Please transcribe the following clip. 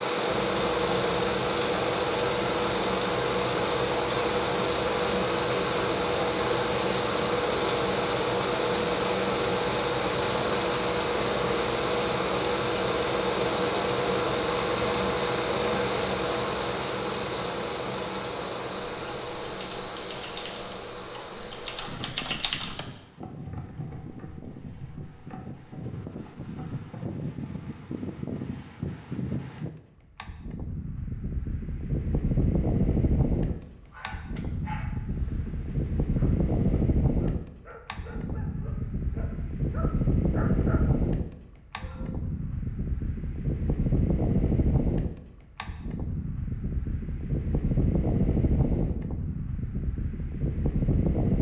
(no speech)